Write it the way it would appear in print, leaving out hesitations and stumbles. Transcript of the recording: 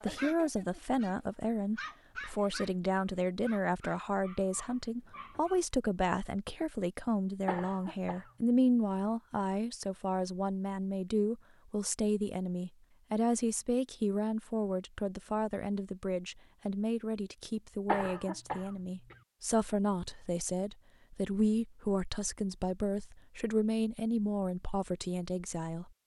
The heroes of the Fena of Erin, before sitting down to their dinner after a hard day's hunting, always took a bath and carefully combed their long hair. In the meanwhile, I, so far as one man may do, will stay the enemy. And as he spake, he ran forward toward the farther end of the bridge, and made ready to keep the way against the enemy. Suffer not, they said, that we, who are Tuscans by birth, should remain any more in poverty and exile.